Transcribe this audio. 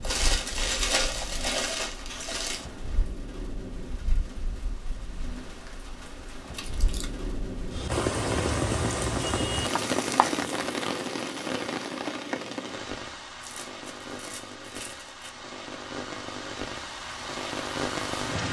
(no speech)